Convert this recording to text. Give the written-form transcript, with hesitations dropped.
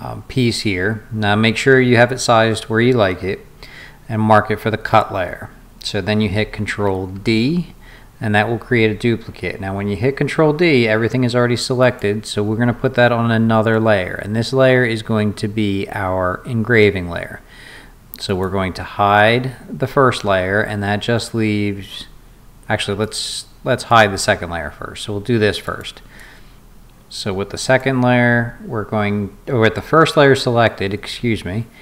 piece here. Now make sure you have it sized where you like it and mark it for the cut layer. So then you hit Control D and that will create a duplicate. Now when you hit Control D, everything is already selected, so we're going to put that on another layer, and this layer is going to be our engraving layer. So we're going to hide the first layer, and that just leaves, actually let's hide the second layer first. So we'll do this first. So with the second layer, we're going, or with the first layer selected, excuse me,